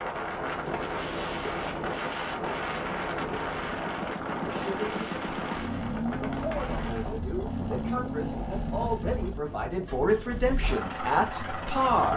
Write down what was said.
The Congress has already provided for its redemption at par.